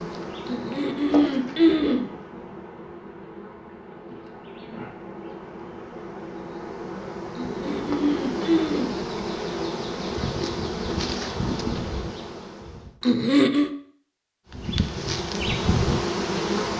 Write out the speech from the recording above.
(no speech)